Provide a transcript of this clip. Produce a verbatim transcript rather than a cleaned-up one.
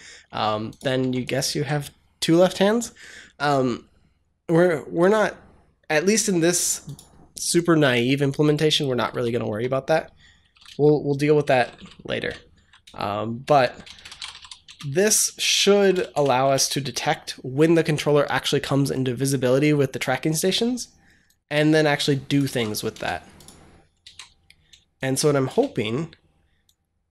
um, then you guess you have two left hands. Um, we're we're not, at least in this super naive implementation, we're not really going to worry about that. We'll we'll deal with that later. Um, but this should allow us to detect when the controller actually comes into visibility with the tracking stations, and then actually do things with that. And so what I'm hoping